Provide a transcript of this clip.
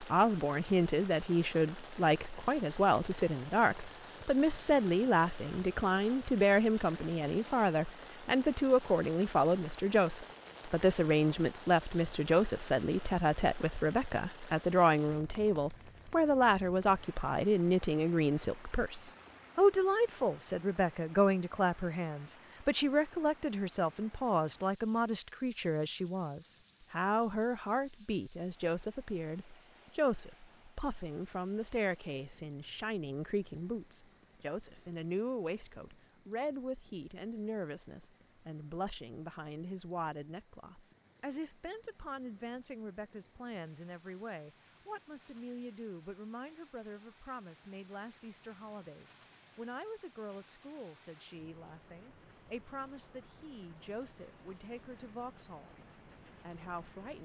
Osborne hinted that he should like quite as well to sit in the dark, but Miss Sedley, laughing, declined to bear him company any farther, and the two accordingly followed Mr. Joseph. But this arrangement left Mr. Joseph Sedley tete-a-tete with Rebecca at the drawing-room table, where the latter was occupied in knitting a green silk purse. "Oh, delightful!" said Rebecca, going to clap her hands, but she recollected herself and paused like a modest creature as she was. How her heart beat as Joseph appeared, Joseph puffing from the staircase in shining, creaking boots, Joseph in a new waistcoat, red with heat and nervousness, and blushing behind his wadded neckcloth. As if bent upon advancing Rebecca's plans in every way, what must Amelia do but remind her brother of a promise made last Easter holidays? "When I was a girl at school," said she, laughing, "a promise that he, Joseph, would take her to Vauxhall." And how frightened